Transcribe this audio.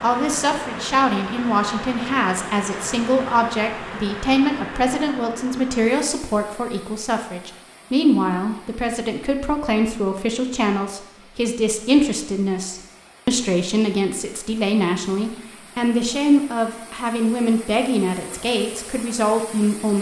August suffrage shouting in Washington has as its single object the attainment of President Wilson's material support for equal suffrage. Meanwhile, the president could proclaim through official channels his disinterestedness, demonstration against its delay nationally, and the shame of having women begging at its gates could result in only